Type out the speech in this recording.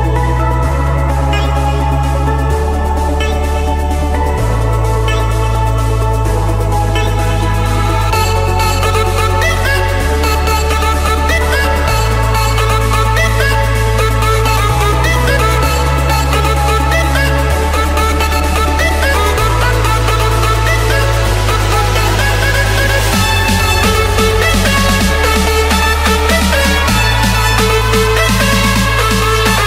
(no speech)